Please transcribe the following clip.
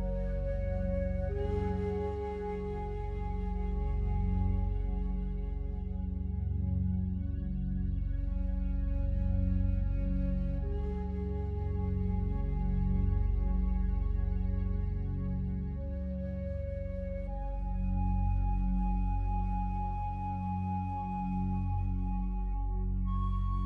(no speech)